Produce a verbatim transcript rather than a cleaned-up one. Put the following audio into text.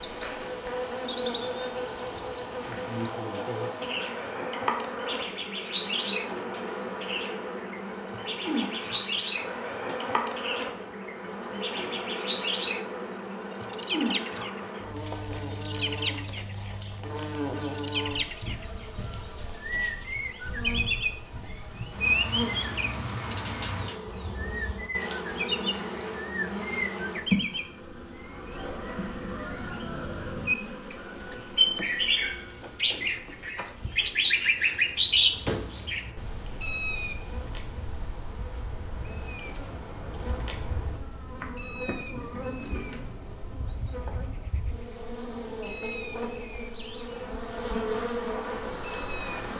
(no speech)